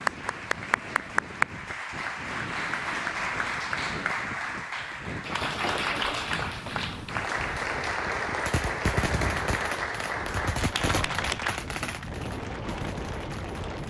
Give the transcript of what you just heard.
(no speech)